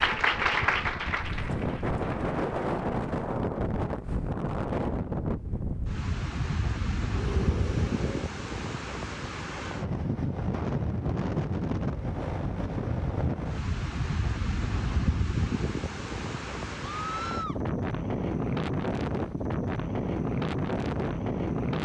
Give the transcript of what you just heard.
(no speech)